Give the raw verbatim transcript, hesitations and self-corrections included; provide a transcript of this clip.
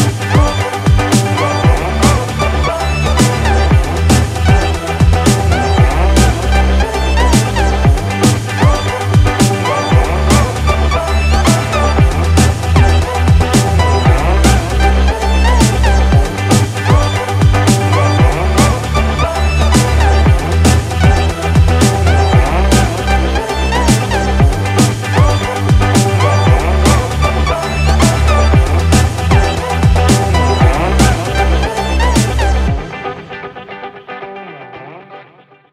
(no speech)